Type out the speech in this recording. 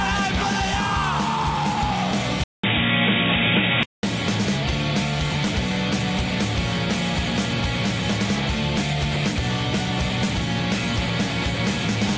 (no speech)